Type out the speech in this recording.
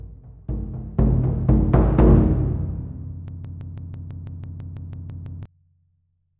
(no speech)